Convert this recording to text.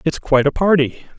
It's quite a party.